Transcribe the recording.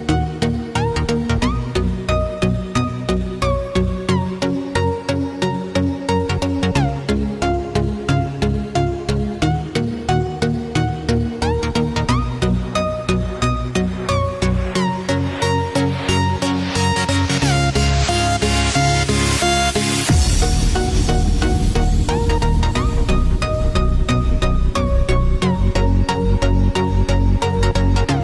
(no speech)